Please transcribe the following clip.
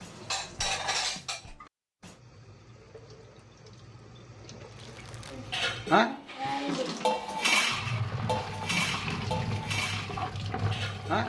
Hah? Hah?